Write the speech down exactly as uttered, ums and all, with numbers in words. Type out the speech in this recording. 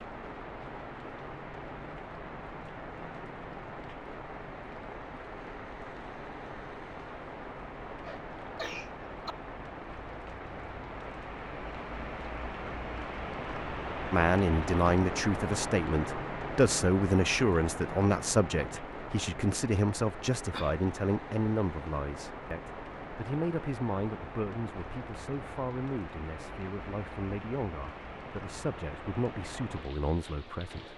Man, in denying the truth of a statement, does so with an assurance that on that subject he should consider himself justified in telling any number of lies. But he made up his mind that the Burtons were people so far removed in their sphere of life from Lady Ongar that the subject would not be suitable in Onslow Crescent.